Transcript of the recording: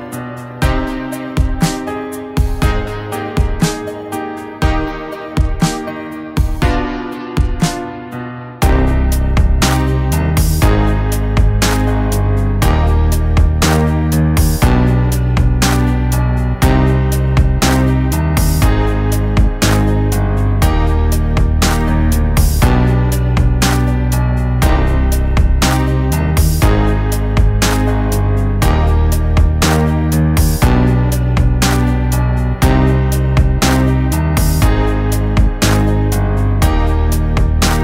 (no speech)